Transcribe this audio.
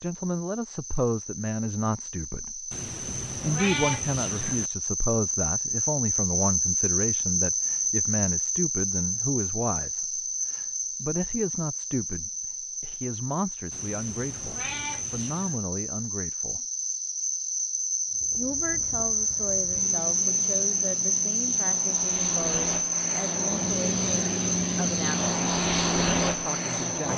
Gentlemen, let us suppose that man is not stupid. Indeed, one cannot refuse to suppose that, if only from the one consideration that if man is stupid, then who is wise? But if he is not stupid, he is monstrously ungrateful, phenomenally ungrateful. Gilbert tells a story of himself which shows that the same practice is involved as the installation of an apple. I'm not talking to Jack